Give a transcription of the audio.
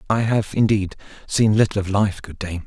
I have indeed seen little of life, good dame.